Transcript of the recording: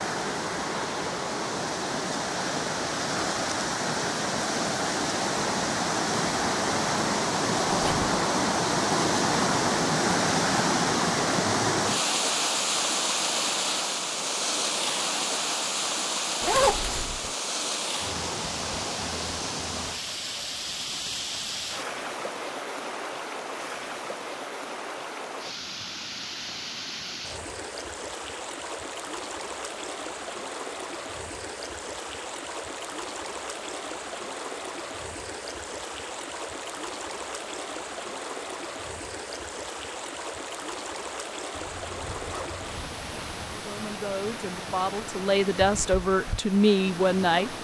In the bottle to lay the dust over to me one night.